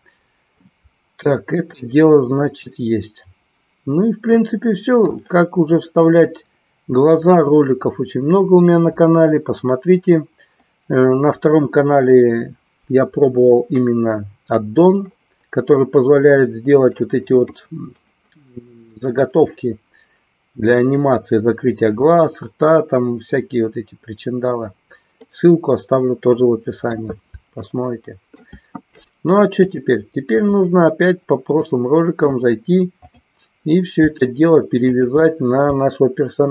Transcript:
Так, это дело, значит, есть. Ну и в принципе все. Как уже вставлять глаза, роликов очень много у меня на канале. Посмотрите. На втором канале я пробовал именно аддон, который позволяет сделать вот эти вот заготовки для анимации закрытия глаз, рта, там всякие вот эти причиндалы. Ссылку оставлю тоже в описании. Посмотрите. Ну а что теперь? Теперь нужно опять по прошлым роликам зайти и все это дело перевязать на нашего персонажа.